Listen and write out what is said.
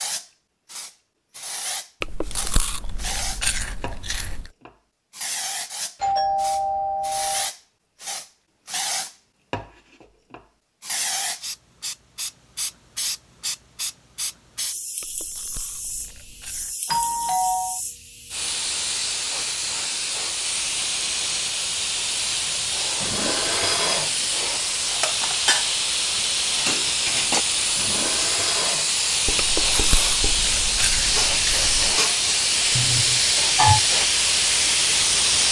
(no speech)